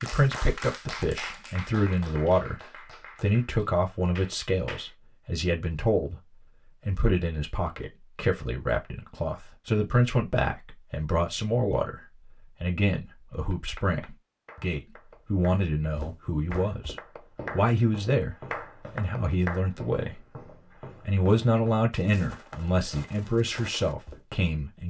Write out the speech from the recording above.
The prince picked up the fish and threw it into the water. Then he took off one of its scales, as he had been told, and put it in his pocket, carefully wrapped in a cloth. So the prince went back and brought some more water, and again a hoop sprang. Gate, who wanted to know who he was, why he was there, and how he had learnt the way. And he was not allowed to enter unless the empress herself came and